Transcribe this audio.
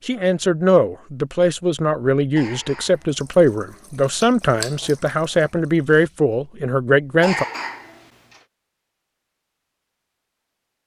He answered no, the place was not really used except as a playroom, though sometimes, if the house happened to be very full, in her great-grandfather